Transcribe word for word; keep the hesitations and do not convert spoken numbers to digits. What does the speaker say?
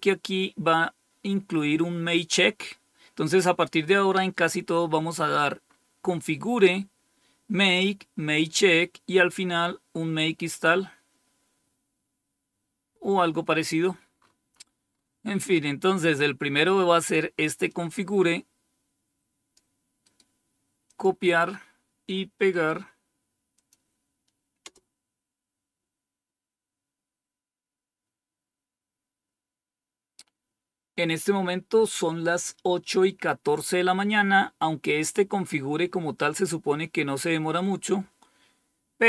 que aquí va a incluir un make check. Entonces a partir de ahora en casi todo vamos a dar configure, make, make check y al final un make install o algo parecido. En fin, entonces el primero va a ser este configure, copiar y pegar. En este momento son las ocho y catorce de la mañana, aunque este configure como tal se supone que no se demora mucho.